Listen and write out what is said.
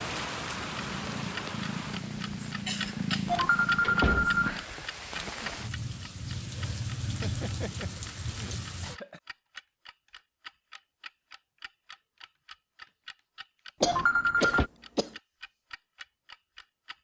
(no speech)